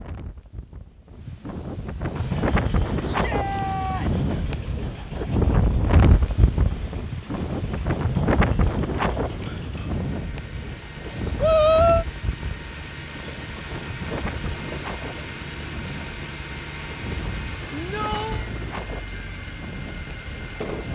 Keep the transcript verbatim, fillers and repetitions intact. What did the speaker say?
(no speech)